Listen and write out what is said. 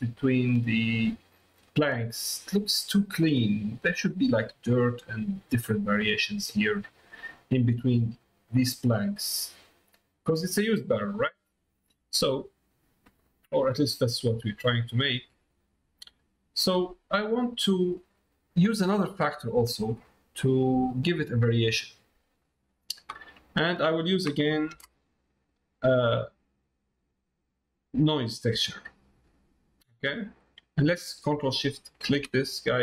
between the planks. It looks too clean. There should be like dirt and different variations here in between these planks, because it's a used barrel, right? So, or at least that's what we're trying to make. So I want to use another factor also to give it a variation. And I will use again noise texture. Okay, and let's Ctrl Shift click this guy.